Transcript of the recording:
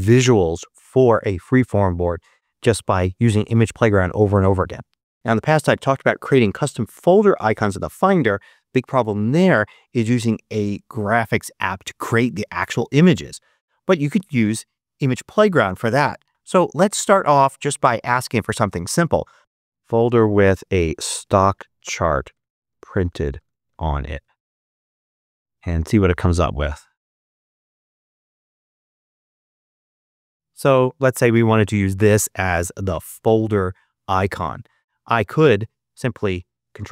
visuals for a freeform board just by using Image Playground over and over again. Now, in the past, I've talked about creating custom folder icons in the Finder. Big problem there is using a graphics app to create the actual images. But you could use Image Playground for that. So let's start off just by asking for something simple. Folder with a stock chart printed on it. And see what it comes up with. So let's say we wanted to use this as the folder icon. I could simply